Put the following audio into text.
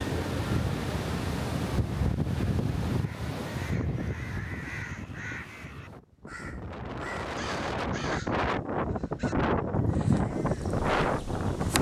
(no speech)